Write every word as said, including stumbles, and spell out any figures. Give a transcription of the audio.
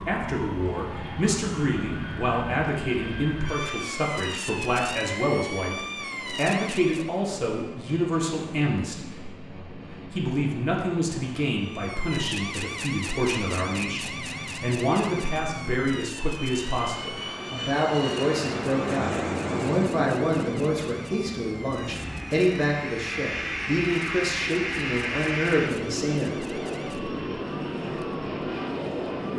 After the war, Mister Greeley, while advocating impartial suffrage for black as well as white, advocated also universal amnesty. He believed nothing was to be gained by punishing the defeated portion of our nation, and wanted the past buried as quickly as possible. A babel of voices broke out, and one by one the boys were hastily launched, heading back to the ship, leaving Chris shaking and unnerved in the sand.